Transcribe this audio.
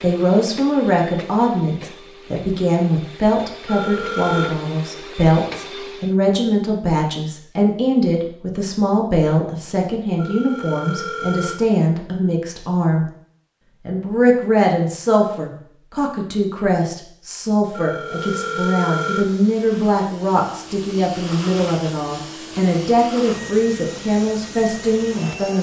They rose from a wreck of oddments that began with felt-covered water bottles, belts, and regimental badges, and ended with a small bale of second-hand uniforms and a stand of mixed arm. "And brick red and sulphur, cockatoo crest, sulphur against brown, with a nigger black rock sticking up in the middle of it all, and a decorative frieze of camels festooned in front of